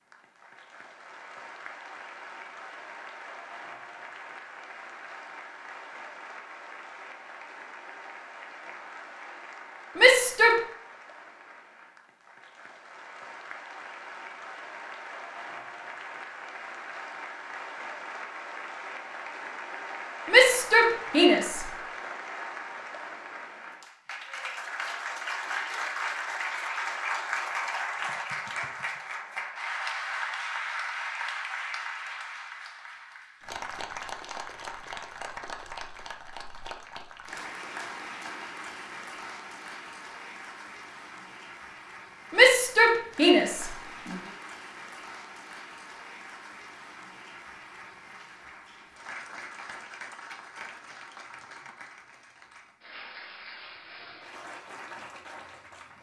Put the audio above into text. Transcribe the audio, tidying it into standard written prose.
Mr. Penis. Mr. Penis.